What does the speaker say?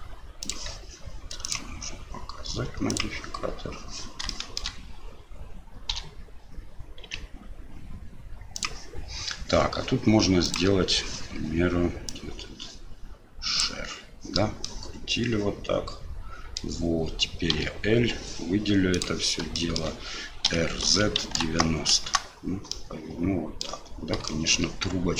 Показать модификатор. Так, а тут можно сделать, к примеру, share. Да? Крутили вот так. Вот, теперь я L выделю это все дело. RZ90. Ну, вот так. Да, конечно, трубочку